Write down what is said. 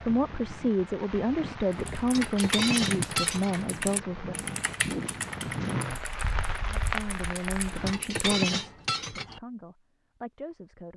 From what proceeds, it will be understood that comb has been generally used with men as well as with women. Found in the remains of ancient buildings of Congo, like Joseph's coat